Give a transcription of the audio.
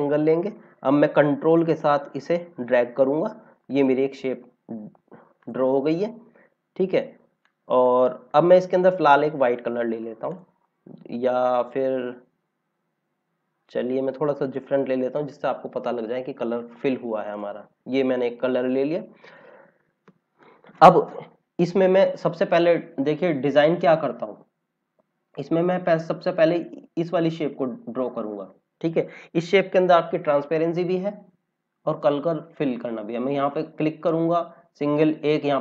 Angle लेंगे। अब मैं कंट्रोल के साथ इसे ड्रैग करूंगा, ये मेरी एक शेप ड्रॉ हो गई है, ठीक है। और अब मैं इसके अंदर फिलहाल एक वाइट कलर ले लेता हूँ, या फिर चलिए मैं थोड़ा सा डिफरेंट ले लेता हूँ जिससे आपको पता लग जाए कि कलर फिल हुआ है हमारा। ये मैंने एक कलर ले लिया। अब इसमें मैं सबसे पहले देखिए डिजाइन क्या करता हूँ, इसमें मैं सबसे पहले इस वाली शेप को ड्रॉ करूंगा, ठीक है। इस शेप के अंदर आपकी ट्रांसपेरेंसी भी है और कलर फिल करना भी है। मैं यहाँ पे क्लिक करूंगा, सिंगल एक यहाँ